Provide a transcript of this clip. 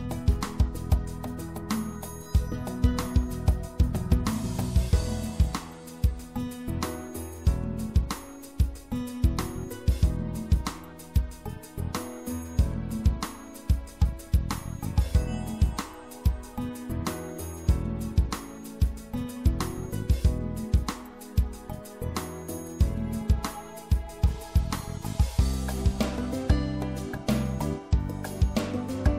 (no speech)